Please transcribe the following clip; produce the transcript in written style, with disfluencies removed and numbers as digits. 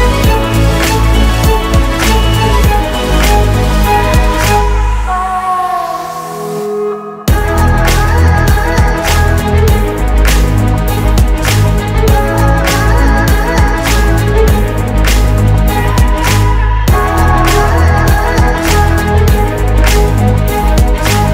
(no speech)